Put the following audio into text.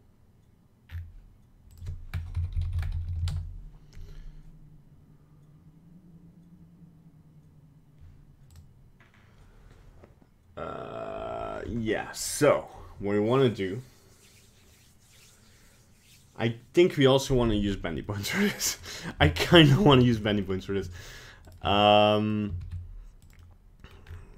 Yeah, so what we want to do, I think we also want to use Bendy Bones for this. I kind of want to use Bendy Bones for this.